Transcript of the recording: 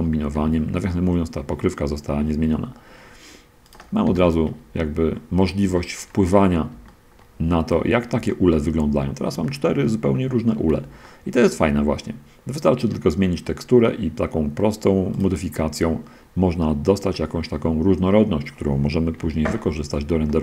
kombinowaniem. Nawiasem mówiąc, ta pokrywka została niezmieniona. Mam od razu jakby możliwość wpływania na to, jak takie ule wyglądają. Teraz mam 4 zupełnie różne ule. I to jest fajne właśnie. Wystarczy tylko zmienić teksturę i taką prostą modyfikacją można dostać jakąś taką różnorodność, którą możemy później wykorzystać do renderowania.